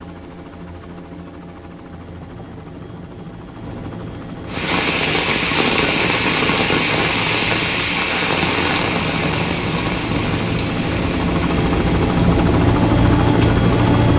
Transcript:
(no speech)